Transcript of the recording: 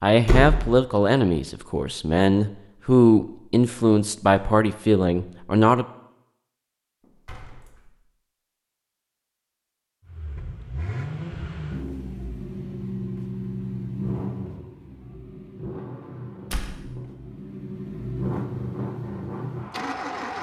I have political enemies, of course, men who, influenced by party feeling, are not